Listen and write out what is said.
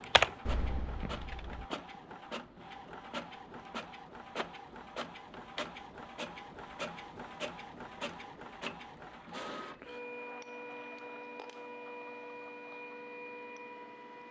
(no speech)